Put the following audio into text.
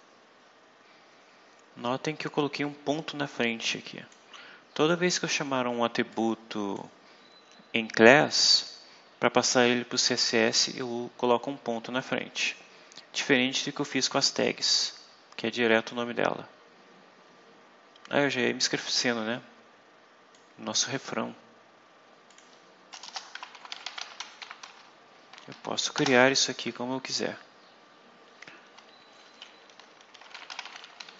Notem que eu coloquei um ponto na frente aqui. Toda vez que eu chamar um atributo em class, para passar ele para o CSS, eu coloco um ponto na frente. Diferente do que eu fiz com as tags, que é direto o nome dela. Eu já ia me esquecendo, né? Nosso refrão. Eu posso criar isso aqui como eu quiser.